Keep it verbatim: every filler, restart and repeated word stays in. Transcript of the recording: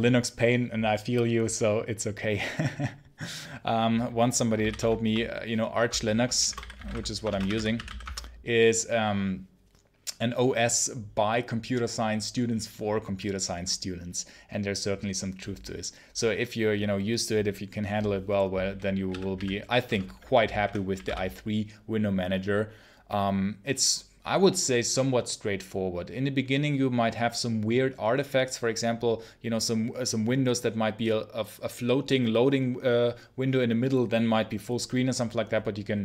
Linux pain, and I feel you, so it's okay. um, once somebody told me, uh, you know, Arch Linux, which is what I'm using, is um, an O S by computer science students for computer science students, and there's certainly some truth to this. So if you're, you know, used to it, if you can handle it well, well, then you will be, I think, quite happy with the i three window manager. Um, it's, I would say, somewhat straightforward. In the beginning, you might have some weird artifacts. For example, you know, some uh, some windows that might be a, a, a floating loading uh, window in the middle, then might be full screen or something like that. But you can